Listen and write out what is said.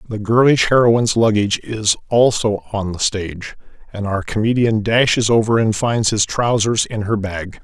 The girlish heroine's luggage is also on the stage, and our comedian dashes over and finds his trousers in her bag.